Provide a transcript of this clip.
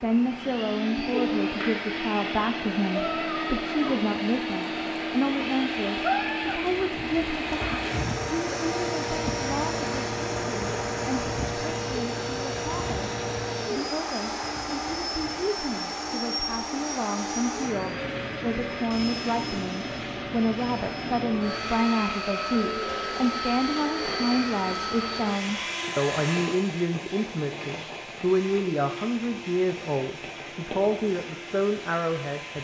Then Messala implored her to give the child back to him, but she would not listen, and only answered: "If I were to give her back, you would only make up the loss of your fortune, and give the fortune to your father, the eldest, and he would be weeping." They were passing along some fields where the corn was ripening, when a rabbit suddenly sprang out at their feet, and standing on his hind legs was saying: "So I knew Indians intimately, who were nearly 100 years old, who told me that the stone arrowhead had